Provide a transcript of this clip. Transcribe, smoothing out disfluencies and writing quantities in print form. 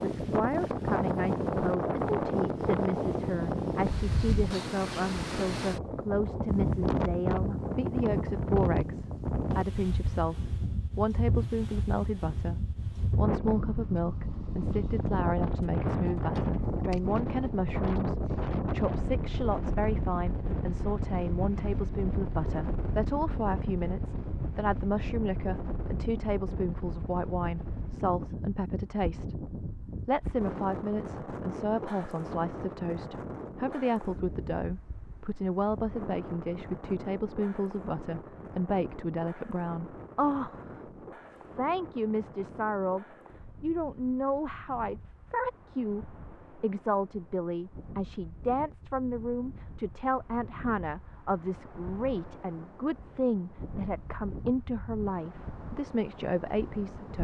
The squire's coming, I suppose, isn't he? Said Mrs. Hearn, as she seated herself on the sofa close to Mrs. Dale. Beat the yolks of 4 eggs. Add a pinch of salt, 1 tablespoonful of melted butter, 1 small cup of milk, and sifted flour enough to make a smooth batter. Drain 1 can of mushrooms, chop 6 shallots very fine, and sauté in 1 tablespoonful of butter. Let all fry a few minutes, then add the mushroom liquor and 2 tablespoonfuls of white wine, salt and pepper to taste. Let simmer 5 minutes and serve hot on slices of toast. Cover the apples with the dough, put in a well-buttered baking dish with 2 tablespoonfuls of butter, and bake to a delicate brown. Oh, thank you, Mr. Cyril. You don't know how I thank you, exulted Billy, as she danced from the room to tell Aunt Hannah of this great and good thing that had come into her life. This mixture over 8 pieces of toast.